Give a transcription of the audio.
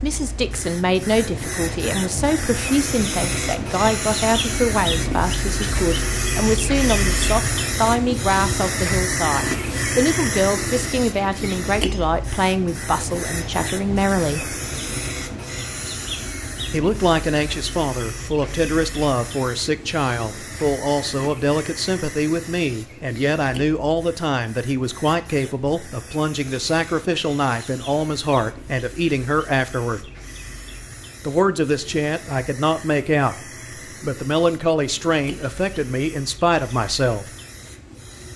Mrs. Dixon made no difficulty and was so profuse in thanks that Guy got out of the way as fast as he could and was soon on the soft, slimy grass of the hillside, the little girl frisking about him in great delight, playing with Bustle and chattering merrily. He looked like an anxious father, full of tenderest love for his sick child, full also of delicate sympathy with me, and yet I knew all the time that he was quite capable of plunging the sacrificial knife in Alma's heart and of eating her afterward. The words of this chant I could not make out, but the melancholy strain affected me in spite of myself.